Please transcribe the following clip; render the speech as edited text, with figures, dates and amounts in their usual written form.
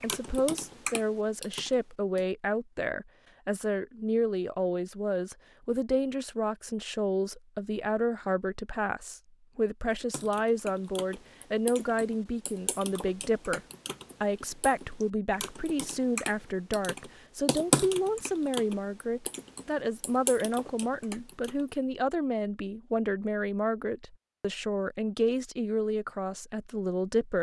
And suppose there was a ship away out there, as there nearly always was, with the dangerous rocks and shoals of the outer harbor to pass, with precious lives on board and no guiding beacon on the Big Dipper. I expect we'll be back pretty soon after dark, so don't be lonesome, Mary Margaret. That is Mother and Uncle Martin, but who can the other man be? Wondered Mary Margaret. The shore and gazed eagerly across at the Little Dipper.